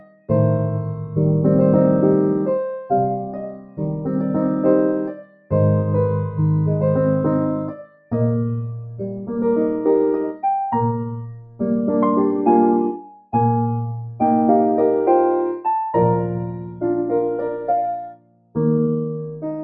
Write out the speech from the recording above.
(no speech)